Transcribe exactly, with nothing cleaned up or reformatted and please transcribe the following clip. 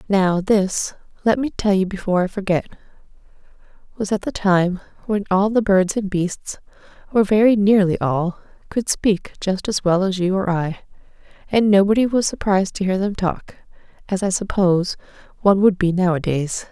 Now this, let me tell you before I forget, was at the time when all the birds and beasts, or very nearly all, could speak just as well as you or I, and nobody was surprised to hear them talk, as I suppose one would be nowadays.